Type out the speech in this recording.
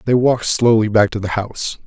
They walked slowly back to the house.